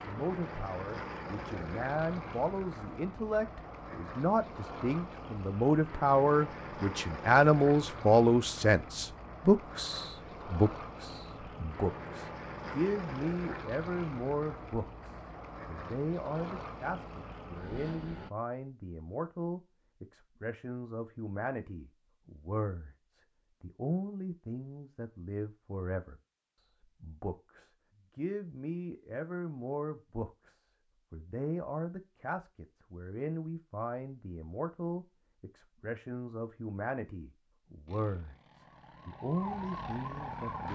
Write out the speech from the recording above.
motive power, which in man follows the intellect, is not distinct from the motive power, which in animals follows sense. Books, books, books. Give me ever more books, for they are the caskets wherein we find the immortal expressions of humanity. Words, the only things that live forever. Books. Give me ever more books, for they are the caskets wherein we find the immortal expressions of humanity. Words, the only things that live